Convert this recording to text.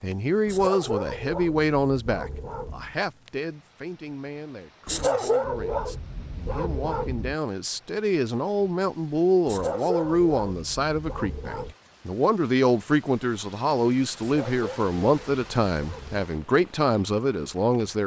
And here he was with a heavy weight on his back, a half-dead, fainting man that couldn't hold the reins, and him walking down as steady as an old mountain bull or a wallaroo on the side of a creek bank. No wonder the old frequenters of the hollow used to live here for a month at a time, having great times of it as long as their